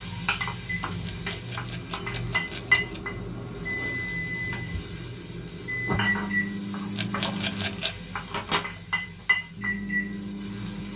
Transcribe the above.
(no speech)